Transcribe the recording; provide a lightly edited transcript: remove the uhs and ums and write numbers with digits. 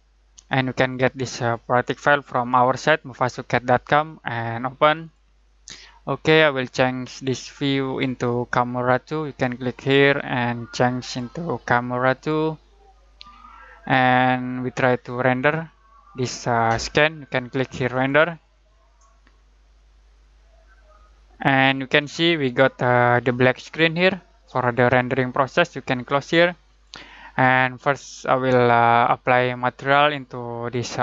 And we can get this project file from our site mufasucat.com and open. Okay, I will change this view into camera 2. You can click here and change into camera 2, and we try to render this scan. You can click here render, and you can see we got the black screen here for the rendering process. You can close here, and first I will apply material into this